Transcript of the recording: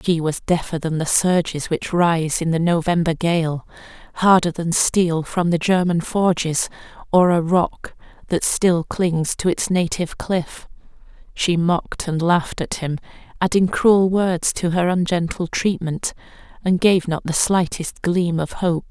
Ye was deafer than the surges which rise in the November gale, harder than steel from the German forges, or a rock that still clings to its native cliff. She mocked and laughed at him, adding cruel words to her ungentle treatment, and gave not the slightest gleam of hope.